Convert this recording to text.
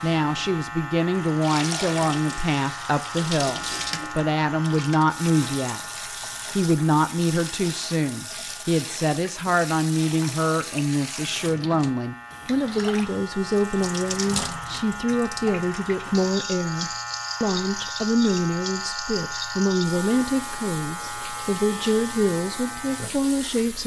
Now she was beginning to wind along the path up the hill, but Adam would not move yet. He would not meet her too soon. He had set his heart on meeting her in this assured lonely. One of the windows was open already. She threw up the other to get more air. Launch of a millionaire would spit among the romantic coves. The verdure hills would take formal shapes